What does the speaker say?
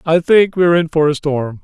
I think we're in for a storm.